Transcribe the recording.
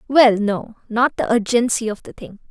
Well, no, not the urgency of the thing.